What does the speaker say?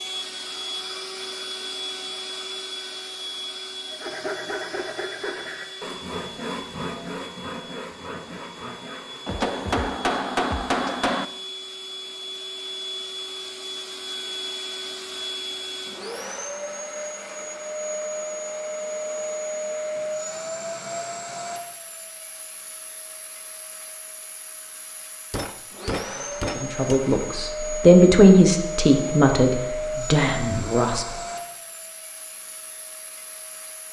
Troubled looks. Then between his teeth muttered, "Damn rascal."